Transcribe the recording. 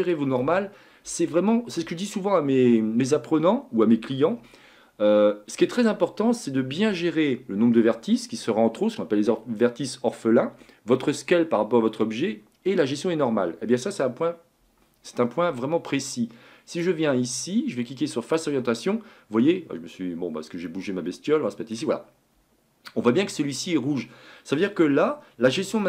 Vos normales, c'est ce que je dis souvent à mes apprenants ou à mes clients. Ce qui est très important, c'est de bien gérer le nombre de vertices, qui sera entre autres ce qu'on appelle les vertices orphelins, votre scale par rapport à votre objet, et la gestion est normale. Eh bien ça, c'est un point vraiment précis. Si je viens ici, je vais cliquer sur face orientation, vous voyez, parce que j'ai bougé ma bestiole, on va se mettre ici, voilà. On voit bien que celui-ci est rouge. Ça veut dire que là, la gestion